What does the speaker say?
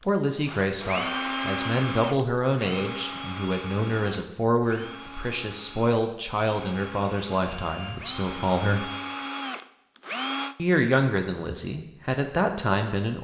Poor Lizzie Greystock, as men double her own age, and who had known her as a forward, capricious, spoiled child in her father's lifetime, would still call her. A year younger than Lizzie, had at that time been an